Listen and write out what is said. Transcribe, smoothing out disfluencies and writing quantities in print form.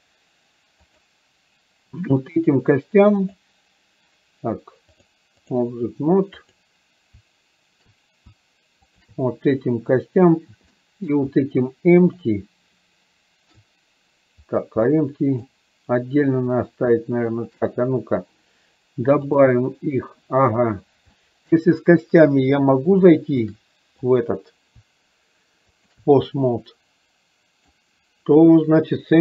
вот этим костям. Так, Object Mode. Вот этим костям и вот этим empty. Так, а empty отдельно надо оставить, наверное, так. А ну-ка, добавим их. Ага. Если с костями я могу зайти в этот Post Mode, то значит с